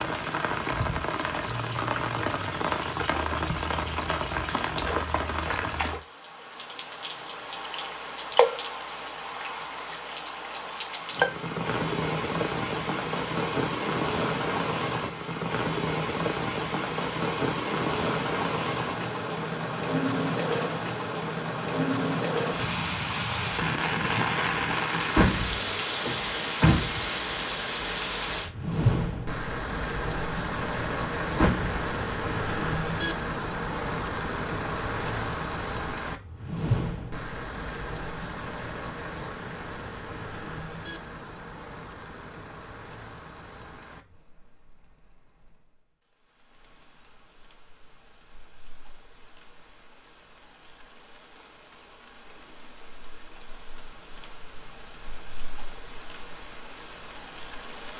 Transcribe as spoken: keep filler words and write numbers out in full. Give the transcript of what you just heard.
(no speech)